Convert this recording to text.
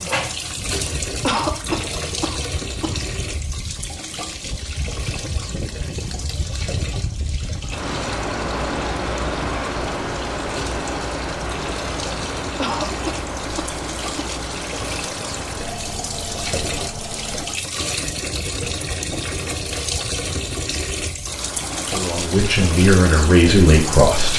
Witch and Deer in a Razor Lake Crossed.